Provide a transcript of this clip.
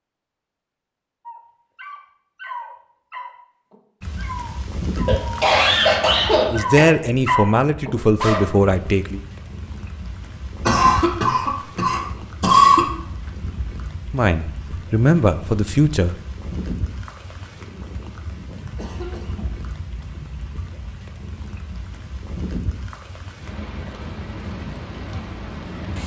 Is there any formality to fulfill before I take leave? Mine. Remember, for the future.